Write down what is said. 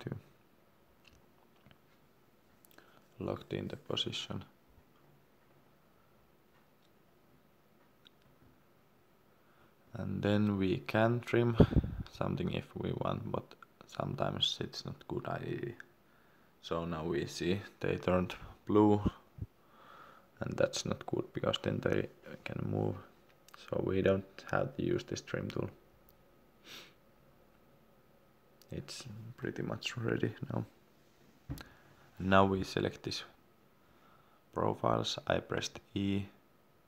to locked in the position. And then we can trim something if we want, but sometimes it's not good idea. So now we see they turned blue, and that's not good because then they can move. So we don't have to use this trim tool. It's pretty much ready now. Now we select this profiles. I pressed E